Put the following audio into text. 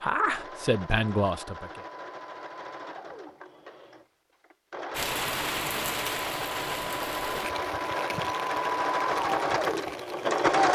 "Ha!" said Pangloss to Paquette.